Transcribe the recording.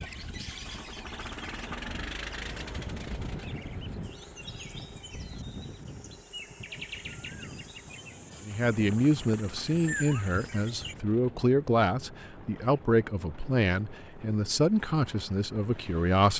He had the amusement of seeing in her, as through a clear glass, the outbreak of a plan and the sudden consciousness of a curiosity.